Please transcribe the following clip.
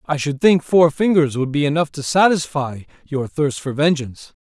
I should think 4 fingers would be enough to satisfy your thirst for vengeance.